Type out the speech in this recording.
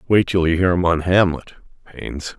Wait till you hear him on Hamlet, Haynes.